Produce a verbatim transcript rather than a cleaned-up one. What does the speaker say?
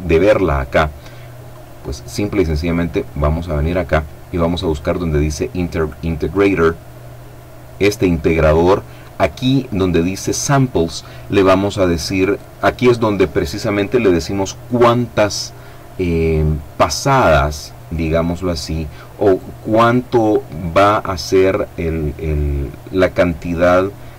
de verla acá, pues simple y sencillamente vamos a venir acá y vamos a buscar donde dice Inter Integrator, este integrador. Aquí donde dice Samples le vamos a decir, aquí es donde precisamente le decimos cuántas eh, pasadas, digámoslo así, o cuánto va a ser el, el, la cantidad